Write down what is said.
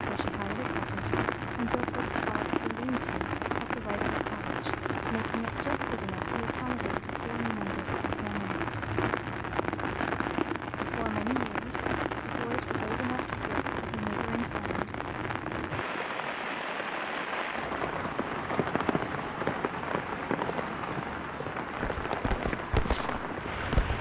such a highway carpenter, and built what's called a lean-to at the right of the cottage, making it just big enough to accommodate the 4 members of the family. Before many years, the boys were old enough to work for the neighboring farms.